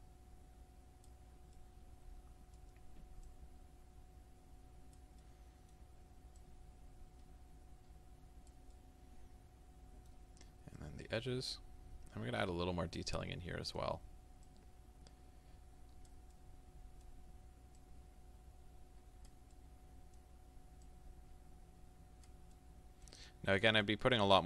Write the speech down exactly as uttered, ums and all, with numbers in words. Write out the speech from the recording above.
And then the edges. I'm going to add a little more detailing in here as well. Now again, I'd be putting a lot